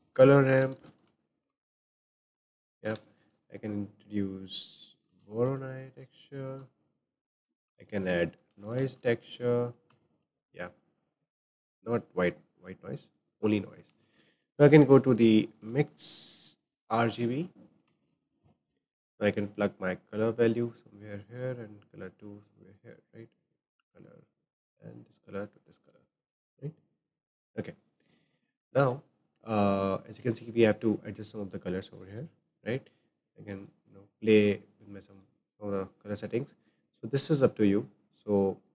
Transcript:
color ramp. Yep, I can introduce Voronoi texture. I can add noise texture. Yeah, not white noise, only noise. So I can go to the mix RGB. So I can plug my color value somewhere here and color 2 somewhere here, right? Color and this color to this color, right? Okay. Now, as you can see, we have to adjust some of the colors over here, right? I can play with some of the color settings. So this is up to you. So